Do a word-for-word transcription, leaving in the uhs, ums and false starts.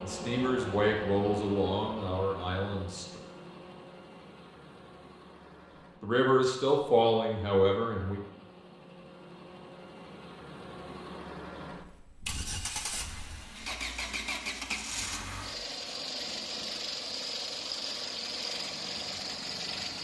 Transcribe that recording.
Steamer's wake rolls along our island strip. The river is still falling, however, and we